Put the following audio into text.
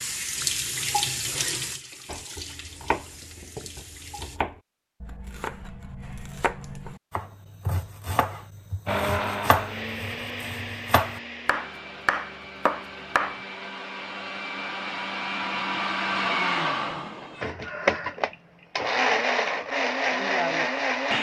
(no speech)